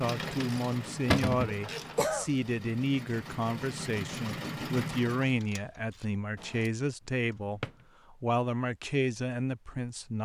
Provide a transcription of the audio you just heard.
talk to Monsignore, seated in eager conversation with Urania at the Marchesa's table, while the Marchesa and the prince